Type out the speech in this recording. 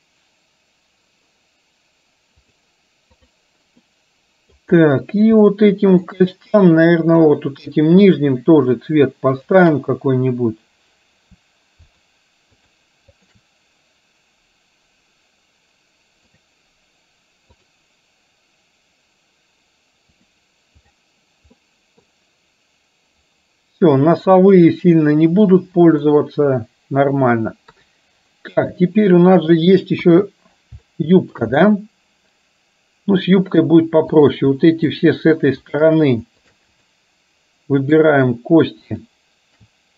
Так, и вот этим костям, наверное, вот этим нижним тоже цвет поставим какой-нибудь. Все, носовые сильно не будут пользоваться, нормально. Так, теперь у нас же есть еще юбка, да? Ну, с юбкой будет попроще. Вот эти все с этой стороны выбираем кости